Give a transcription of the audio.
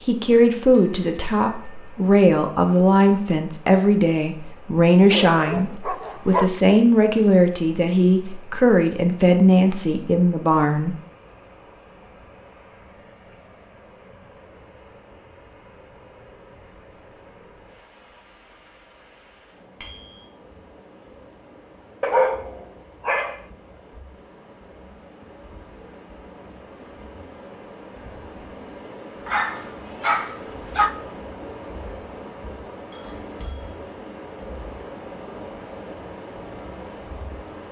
He carried food to the top rail of the line fence every day, rain or shine, with the same regularity that he curried and fed Nancy in the barn.